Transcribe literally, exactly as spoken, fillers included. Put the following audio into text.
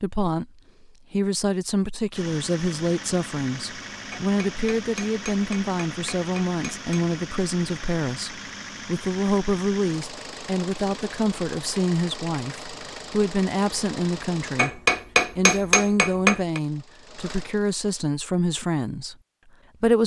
DuPont, he recited some particulars of his late sufferings, when it appeared that he had been confined for several months in one of the prisons of Paris, with little hope of release and without the comfort of seeing his wife, who had been absent in the country, endeavoring, though in vain, to procure assistance from his friends. But it was